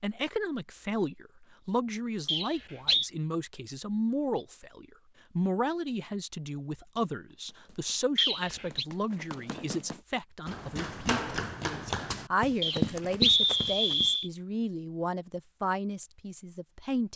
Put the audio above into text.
an economic failure, luxury is likewise, in most cases, a moral failure. Morality has to do with others. The social aspect of luxury is its effect on other people. I hear that the ladyship's face is really one of the finest pieces of painting